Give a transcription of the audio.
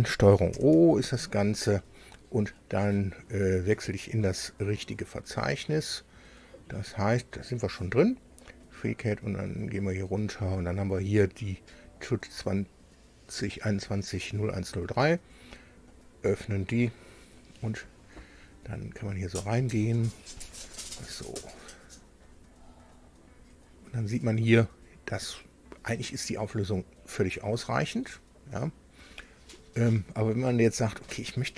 Steuerung O ist das Ganze und dann wechsle ich in das richtige Verzeichnis. Das heißt, da sind wir schon drin. FreeCAD und dann gehen wir hier runter und dann haben wir hier die TUT 2021-0103. Öffnen die und dann kann man hier so reingehen. So. Und dann sieht man hier, dass eigentlich ist die Auflösung völlig ausreichend. Ja. Aber wenn man jetzt sagt, okay, ich möchte